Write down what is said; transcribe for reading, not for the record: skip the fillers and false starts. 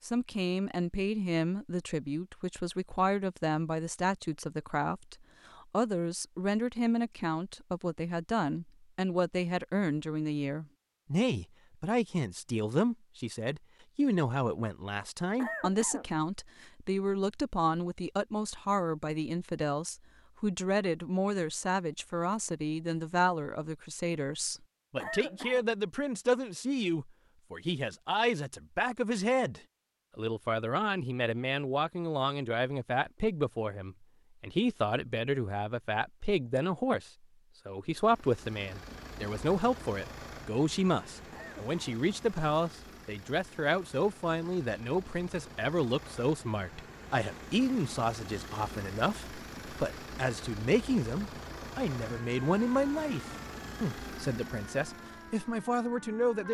Some came and paid him the tribute which was required of them by the statutes of the craft. Others rendered him an account of what they had done, and what they had earned during the year. "Nay, but I can't steal them," she said. "You know how it went last time." On this account they were looked upon with the utmost horror by the infidels, who dreaded more their savage ferocity than the valor of the Crusaders. "But take care that the prince doesn't see you, for he has eyes at the back of his head." A little farther on, he met a man walking along and driving a fat pig before him, and he thought it better to have a fat pig than a horse. So he swapped with the man. There was no help for it. Go she must. And when she reached the palace, they dressed her out so finely that no princess ever looked so smart. "I have eaten sausages often enough, but as to making them, I never made one in my life," said the princess. "If my father were to know that